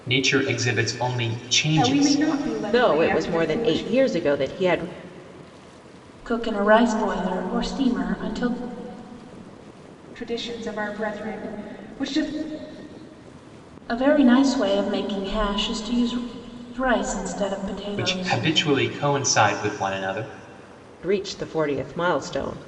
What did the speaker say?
Nature exhibits only changes. Though it was more than 8 years ago that he had... Cook in a rice boiler or steamer until... Traditions of our brethren, which just... A very nice way of making hash is to use rice instead of potatoes. Which habitually coincide with one another. Reached the 40th milestone.